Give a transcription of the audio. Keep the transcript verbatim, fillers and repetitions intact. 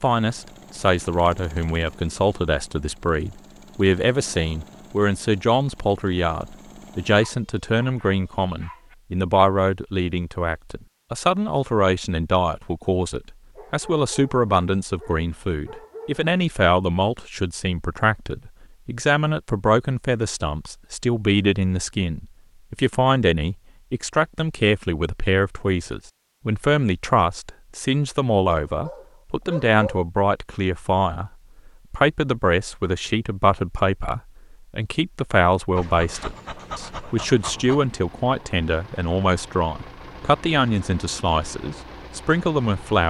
Finest, says the writer whom we have consulted as to this breed, we have ever seen were in Sir John's poultry yard, adjacent to Turnham Green Common, in the by-road leading to Acton. A sudden alteration in diet will cause it, as will a superabundance of green food. If in any fowl the moult should seem protracted, examine it for broken feather stumps still beaded in the skin. If you find any, extract them carefully with a pair of tweezers. When firmly trussed, singe them all over, put them down to a bright clear fire, paper the breasts with a sheet of buttered paper, and keep the fowls well basted, which should stew until quite tender and almost dry. Cut the onions into slices, sprinkle them with flour